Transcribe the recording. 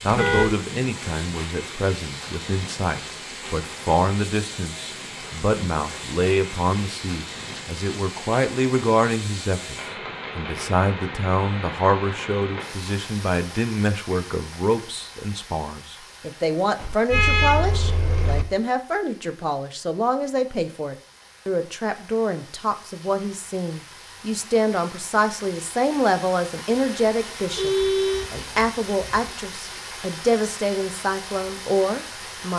Not a boat of any kind was at present within sight, but far in the distance Budmouth lay upon the sea, as it were quietly regarding his efforts, and beside the town the harbor showed its position by a dim meshwork of ropes and spars. If they want furniture polish, let them have furniture polish, so long as they pay for it. Through a trapdoor and talks of what he's seen. You stand on precisely the same level as an energetic bishop, an affable actress, a devastating cyclone, or